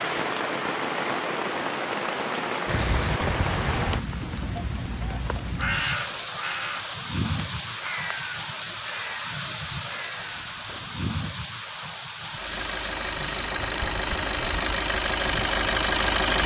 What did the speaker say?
(no speech)